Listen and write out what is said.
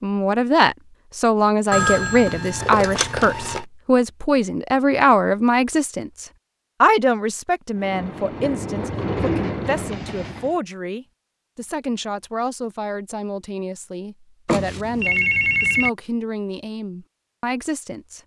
What of that? So long as I get rid of this Irish curse, who has poisoned every hour of my existence. I don't respect a man, for instance, for confessing to a forgery. The second shots were also fired simultaneously, but at random, the smoke hindering the aim. My existence.